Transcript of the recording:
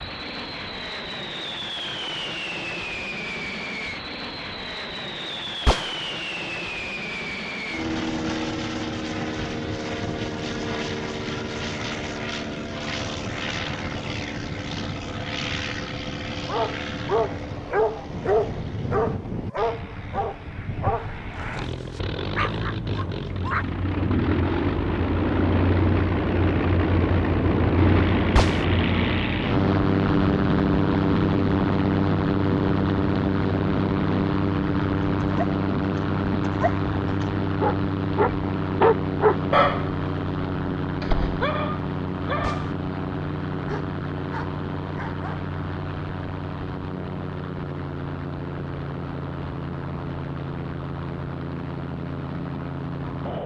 (no speech)